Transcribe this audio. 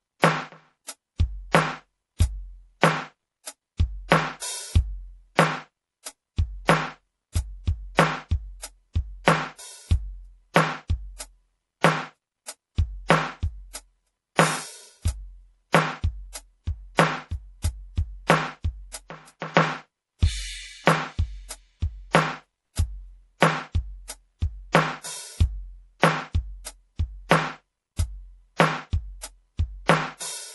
(no speech)